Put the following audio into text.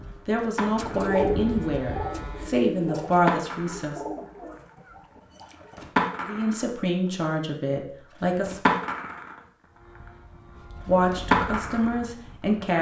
There was no quiet anywhere, save in the farthest recess, the in supreme charge of it, like a watched customers and cabs